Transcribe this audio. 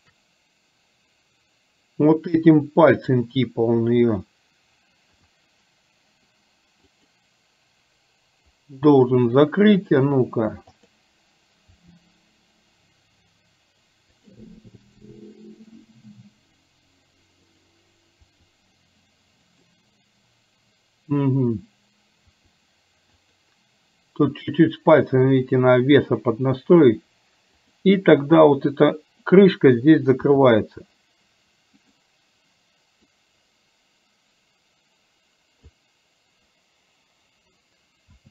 Вот этим пальцем типа он ее должен закрыть. А ну-ка. Угу. Тут чуть-чуть с пальцем, видите, на веса поднастроить. И тогда вот эта крышка здесь закрывается.